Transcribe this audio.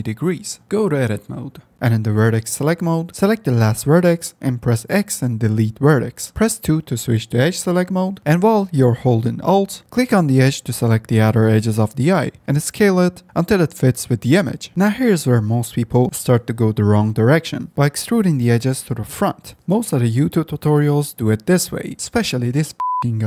degrees. Go to edit mode and in the vertex select mode, select the last vertex and press X and delete vertex. Press 2 to switch to edge select mode, and while you're holding Alt, click on the edge to select the outer edges of the eye and scale it until it fits with the image. Now here's where most people start to go the wrong direction, by extruding the edges to the front. Most of the YouTube tutorials do it this way, especially this